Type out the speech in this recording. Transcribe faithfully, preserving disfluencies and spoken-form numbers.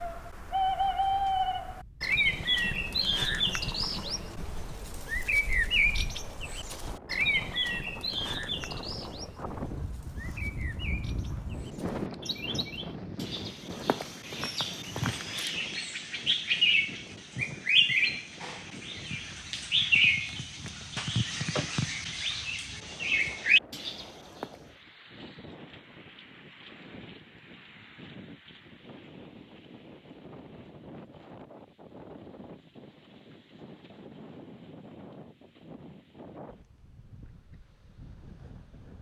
(no speech)